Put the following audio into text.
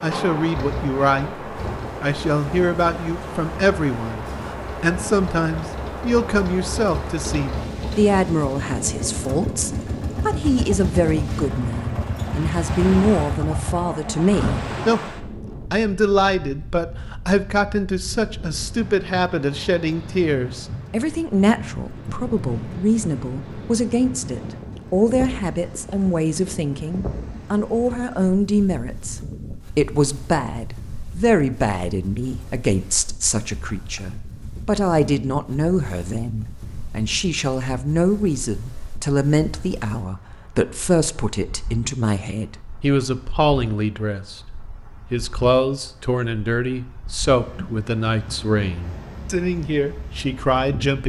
I shall read what you write. I shall hear about you from everyone, and sometimes you'll come yourself to see me. The Admiral has his faults, but he is a very good man, and has been more than a father to me. No, I am delighted, but I've got into such a stupid habit of shedding tears. Everything natural, probable, reasonable was against it. All their habits and ways of thinking, and all her own demerits. It was bad, very bad in me against such a creature. But I did not know her then, and she shall have no reason to lament the hour that first put it into my head. He was appallingly dressed, his clothes torn and dirty, soaked with the night's rain. Sitting here, she cried, jumping